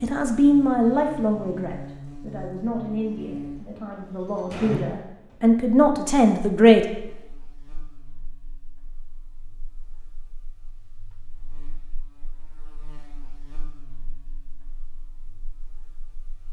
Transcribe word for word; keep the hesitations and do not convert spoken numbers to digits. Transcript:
It has been my lifelong regret that I was not in India at the time of the Lord Buddha and could not attend the great